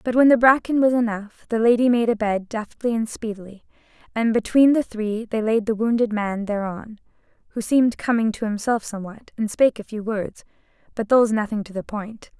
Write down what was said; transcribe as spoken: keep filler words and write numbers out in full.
But when the bracken was enough, the lady made a bed deftly and speedily, and between the three they laid the wounded man thereon, who seemed coming to himself somewhat, and spake a few words, but those nothing to the point.